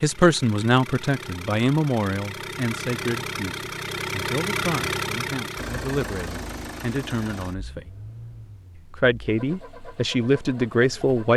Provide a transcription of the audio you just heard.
His person was now protected by immemorial and sacred duty until the tribe and council had deliberated and determined on his fate, cried Katie, as she lifted the graceful white